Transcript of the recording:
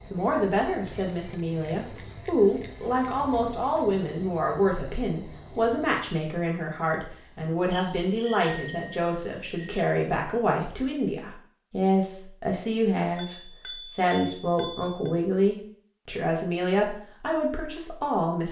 "The more the better," said Miss Amelia, who, like almost all women who are worth a pin, was a matchmaker in her heart, and would have been delighted that Joseph should carry back a wife to India. "Yes, I see you have," sadly spoke Uncle Wiggily. "True, as Amelia, I would purchase all Mr.